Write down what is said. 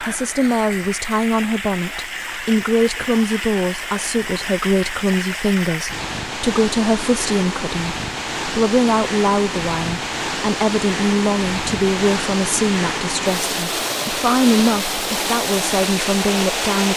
Her sister Mary was tying on her bonnet, in great clumsy bows as suited her great clumsy fingers, to go to her fustian cutting, blubbering out loud the while, and evidently longing to be away from a scene that distressed her. Fine enough, if that will save me from being looked down